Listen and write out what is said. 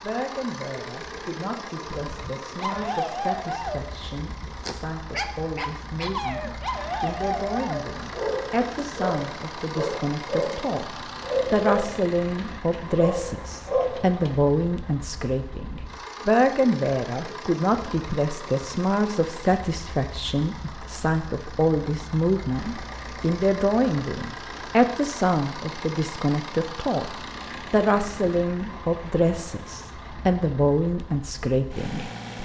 Bergambora could not repress the smiles of satisfaction at the sight of all this movement in their drawing-room, at the sound of the disconnected talk, the rustling of dresses, and the bowing and scraping. Bergambora could not repress the smiles of satisfaction at the sight of all this movement in their drawing-room, at the sound of the disconnected talk, the rustling of dresses, and the bowing and scraping.